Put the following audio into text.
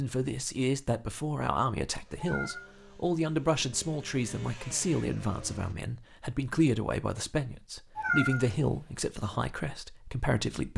for this is that before our army attacked the hills, all the underbrush and small trees that might conceal the advance of our men had been cleared away by the Spaniards, leaving the hill, except for the high crest, comparatively